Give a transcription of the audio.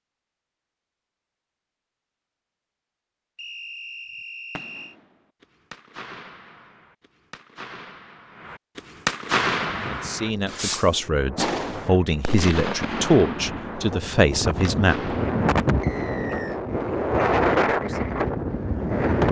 Seen at the crossroads, holding his electric torch to the face of his map.